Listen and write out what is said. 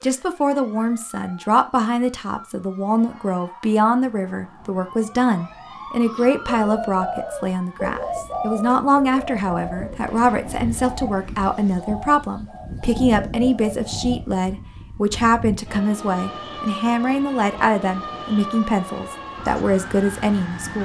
Just before the warm sun dropped behind the tops of the walnut grove beyond the river, the work was done, and a great pile of rockets lay on the grass. It was not long after, however, that Robert set himself to work out another problem, picking up any bits of sheet lead which happened to come his way, and hammering the lead out of them and making pencils that were as good as any in the school.